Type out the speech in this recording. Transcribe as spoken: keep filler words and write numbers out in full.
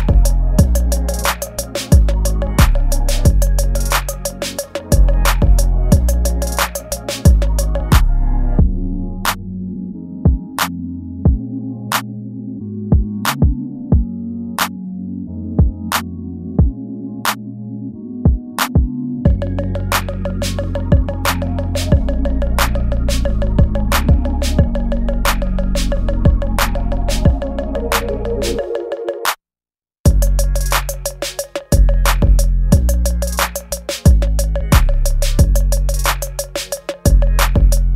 (no speech)